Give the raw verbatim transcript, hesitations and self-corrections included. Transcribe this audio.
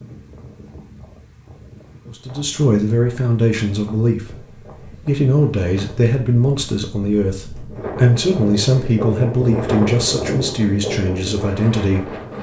was to destroy the very foundations of belief. Yet in old days there had been monsters on the earth, and certainly some people had believed in just such mysterious changes of identity.